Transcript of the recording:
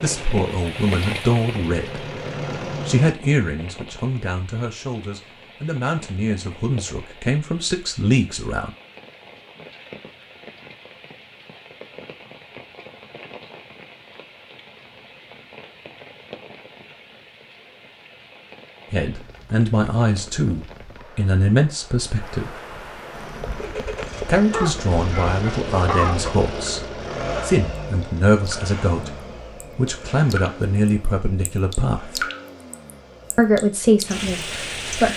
This poor old woman adored red. She had earrings which hung down to her shoulders, and the mountaineers of Hunsrück came from 6 leagues around. Head, and my eyes too, in an immense perspective. The carriage was drawn by a little Ardennes horse, thin and nervous as a goat, which clambered up the nearly perpendicular path. Margaret would say something, but